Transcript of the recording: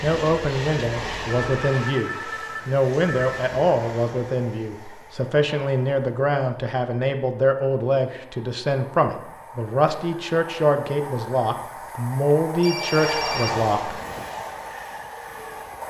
No open window was within view. No window at all was within view, sufficiently near the ground to have enabled their old legs to descend from it. The rusty churchyard gate was locked. The moldy church was locked.